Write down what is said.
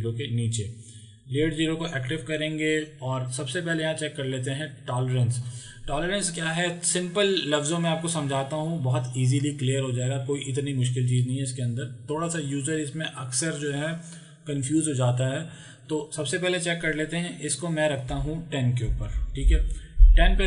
0 के नीचे। लेट 0 को एक्टिव करेंगे और सबसे पहले यहाँ चेक कर लेते हैं टॉलरेंस। टॉलरेंस क्या है, सिंपल लफ्ज़ों में आपको समझाता हूँ, बहुत इजीली क्लियर हो जाएगा, कोई इतनी मुश्किल चीज़ नहीं है इसके अंदर। थोड़ा सा यूज़र इसमें अक्सर जो है कंफ्यूज हो जाता है। तो सबसे पहले चेक कर लेते हैं, इसको मैं रखता हूँ 10 के ऊपर, ठीक है। 10 पे